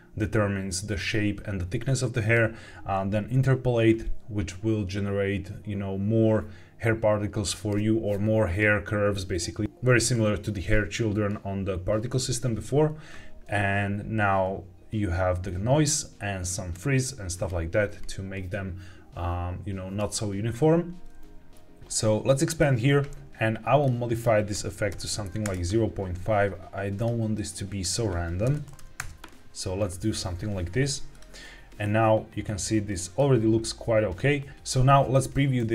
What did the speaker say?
determines the shape and the thickness of the hair, then interpolate, which will generate, you know, more hair particles for you, or more hair curves, basically very similar to the hair children on the particle system before. And now you have the noise and some frizz and stuff like that to make them you know, not so uniform. So let's expand here, and I will modify this effect to something like 0.5. I don't want this to be so random, so let's do something like this. And now you can see this already looks quite okay. So now let's preview this.